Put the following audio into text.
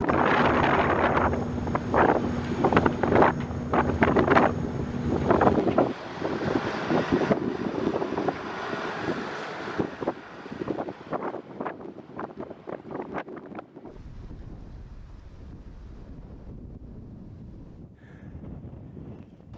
(no speech)